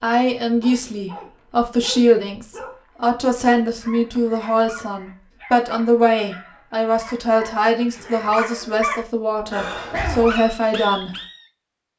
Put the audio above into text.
I am Gisli of the Shieldings. Otto sendeth me to the Hallson. But on the way I was to tell tidings to the houses west of the water, so have I done.